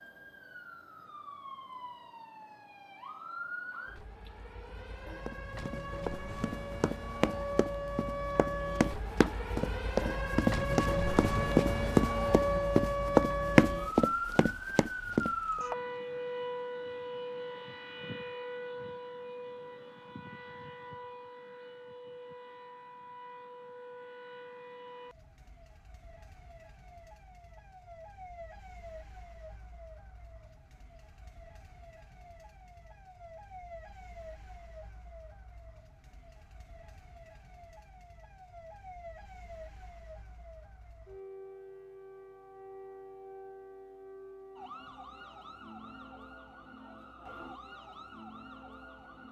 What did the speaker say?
(no speech)